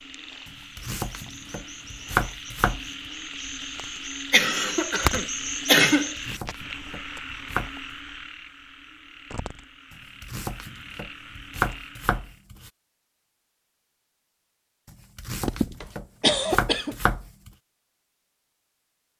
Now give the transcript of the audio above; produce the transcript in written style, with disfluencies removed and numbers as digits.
(no speech)